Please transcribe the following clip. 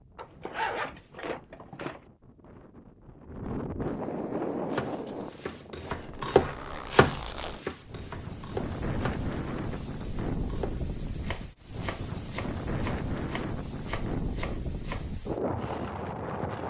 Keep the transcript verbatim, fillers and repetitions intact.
(no speech)